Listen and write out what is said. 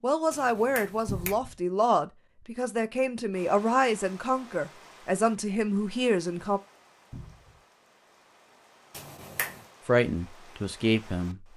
Well was I ware it was of lofty laud, because there came to me, Arise and conquer, as unto him who hears and Frightened, to escape him,